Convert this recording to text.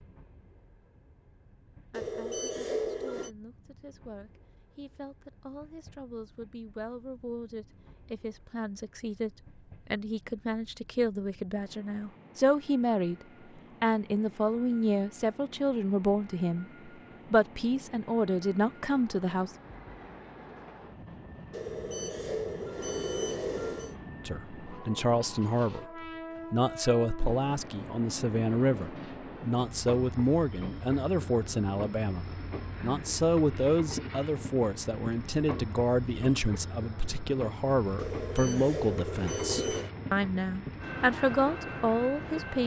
But as he got installed and looked at his work, he felt that all his troubles would be well rewarded if his plan succeeded, and he could manage to kill the wicked badger now. So he married, and in the following year several children were born to him. But peace and order did not come to the house. In Charleston Harbor. Not so with Pulaski on the Savannah River. Not so with Morgan and other forts in Alabama. Not so with those other forts that were intended to guard the entrance of a particular harbor for local defense. Time now, and forgot all his pain